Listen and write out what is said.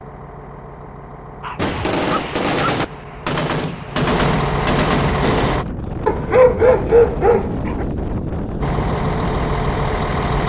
(no speech)